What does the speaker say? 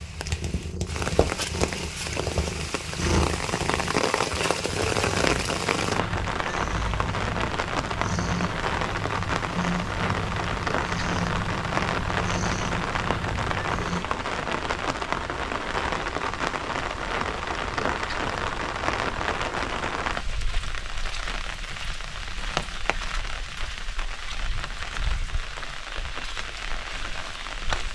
(no speech)